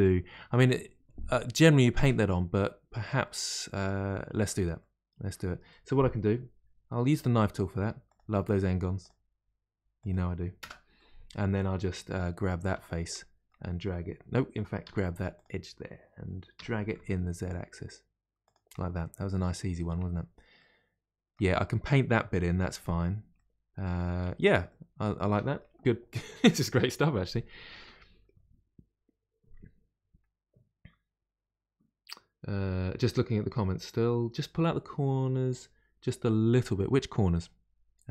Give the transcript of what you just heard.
do. I mean, generally you paint that on, but perhaps let's do that. Let's do it. So what I can do, I'll use the knife tool for that. Love those N-gons. You know I do. And then I'll just grab that face and drag it. Nope, in fact, grab that edge there and drag it in the Z-axis. Like that. That was a nice easy one, wasn't it? Yeah, I can paint that bit in, that's fine. Yeah, I like that. Good. This is great stuff, actually. Just looking at the comments still. Just pull out the corners just a little bit. Which corners?